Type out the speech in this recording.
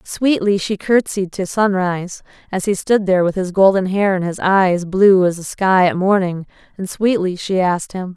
Sweetly she curtsied to Sunrise, as he stood there with his golden hair and his eyes blue as the sky at morning, and sweetly she asked him,